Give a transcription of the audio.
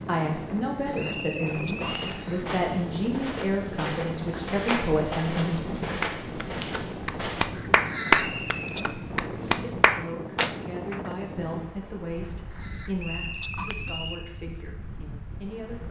"I ask no better," said Héloise, with that ingenuous air of confidence which every poet has in himself. The cloak, gathered by a belt at the waist, enwraps the stalwart figure. Any other